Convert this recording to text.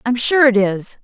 I'm sure it is.